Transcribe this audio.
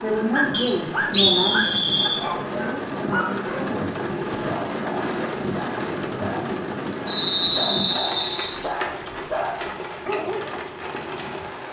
Selamat game, memang.